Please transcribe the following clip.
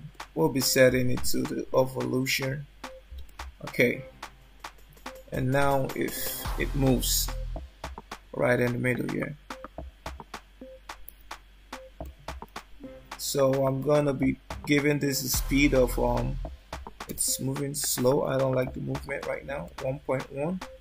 we'll be setting it to the evolution. Okay, and now if it moves right in the middle here, so I'm gonna be giving this a speed of it's moving slow. I don't like the movement right now. 1.1.